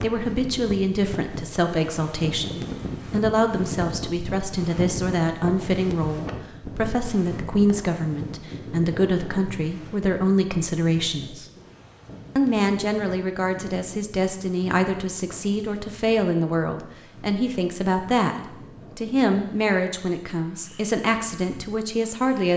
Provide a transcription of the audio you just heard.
They were habitually indifferent to self-exaltation, and allowed themselves to be thrust into this or that unfitting role, professing that the Queen's government and the good of the country were their only considerations. The young man generally regards it as his destiny either to succeed or to fail in the world, and he thinks about that. To him, marriage, when it comes, is an accident to which he is hardly